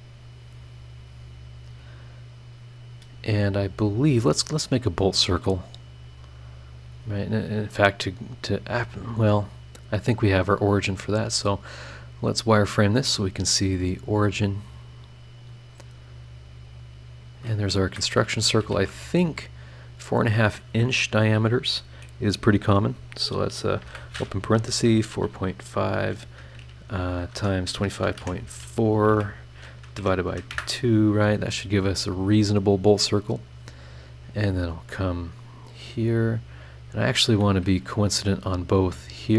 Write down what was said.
And I believe let's make a bolt circle. Right. In fact, well, I think we have our origin for that. So let's wireframe this so we can see the origin. And there's our construction circle. I think 4.5 inch diameters is pretty common. So let's open parenthesis 4.5 times 25.4 divided by 2, right? That should give us a reasonable bolt circle. And then I'll come here. And I actually want to be coincident on both here